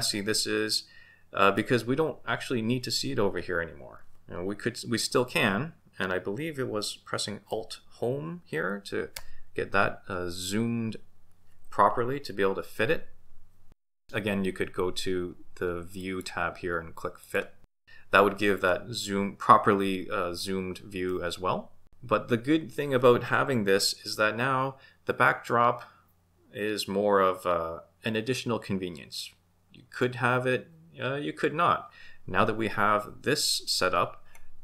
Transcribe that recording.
See, this is because we don't actually need to see it over here anymore. You know, we still can, and I believe it was pressing Alt-Home here to get that zoomed properly to be able to fit it. Again, you could go to the View tab here and click Fit. That would give that properly zoomed view as well. But the good thing about having this is that now the backdrop is more of an additional convenience. You could have it, you could not. Now that we have this set up,